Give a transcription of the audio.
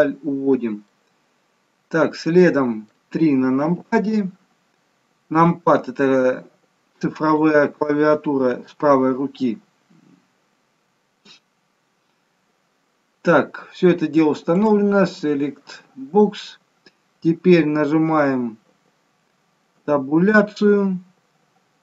уводим. Так, следом 3 на нампаде. Нампад — это цифровая клавиатура с правой руки. Так, все это дело установлено. Select Box. Теперь нажимаем табуляцию.